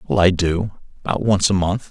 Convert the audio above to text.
Well, I do, about once a month.